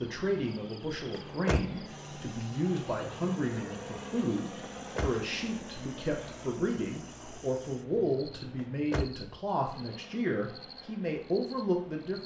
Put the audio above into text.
The trading of a bushel of grain to be used by a hungry man for food, for a sheep to be kept for breeding, or for wool to be made into cloth next year, he may overlook the difference